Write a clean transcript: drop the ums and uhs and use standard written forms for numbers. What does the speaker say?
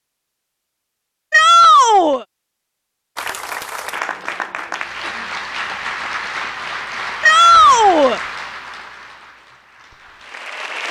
No! No!